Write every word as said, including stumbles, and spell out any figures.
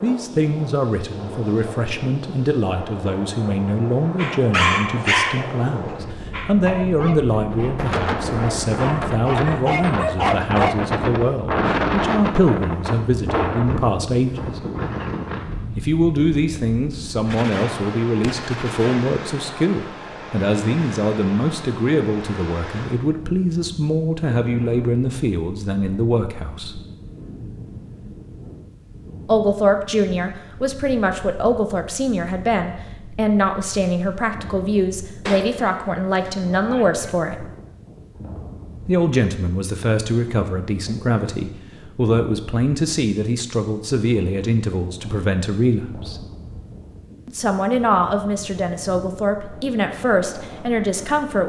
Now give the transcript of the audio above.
These things are written for the refreshment and delight of those who may no longer journey into distant lands, and they are in the library of the house in the seven thousand volumes of the houses of the world, which our pilgrims have visited in past ages. If you will do these things, someone else will be released to perform works of skill, and as these are the most agreeable to the worker, it would please us more to have you labour in the fields than in the workhouse. Oglethorpe Junior was pretty much what Oglethorpe Senior had been, and notwithstanding her practical views, Lady Throckmorton liked him none the worse for it. The old gentleman was the first to recover a decent gravity, although it was plain to see that he struggled severely at intervals to prevent a relapse. Somewhat in awe of Mister Dennis Oglethorpe, even at first, and her discomfort